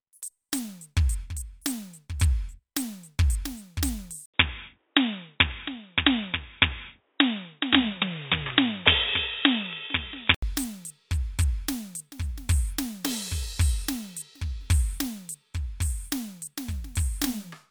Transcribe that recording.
(no speech)